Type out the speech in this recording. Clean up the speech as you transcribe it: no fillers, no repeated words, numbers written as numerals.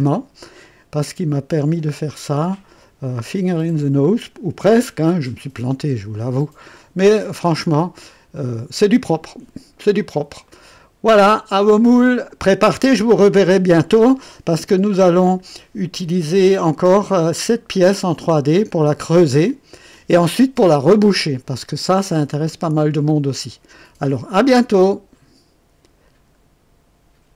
Non, parce qu'il m'a permis de faire ça, finger in the nose, ou presque, hein, je me suis planté, je vous l'avoue. Mais franchement, c'est du propre, c'est du propre. Voilà, à vos moules, préparez, je vous reverrai bientôt, parce que nous allons utiliser encore cette pièce en 3D pour la creuser, et ensuite pour la reboucher, parce que ça intéresse pas mal de monde aussi. Alors, à bientôt!